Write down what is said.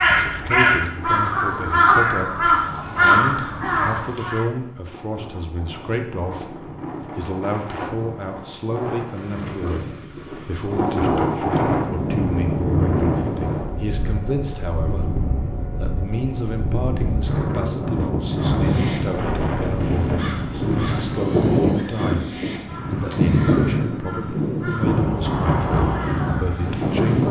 such cases, the chemoscope is set up, and after the film of frost has been scraped off, is allowed to fall out slowly and naturally before it is tortured or tuning or regulating. He is convinced, however, that the means of imparting this capacity for sustaining direct and benefit will be discovered in time, and that the invention probably made him scratch both in teaching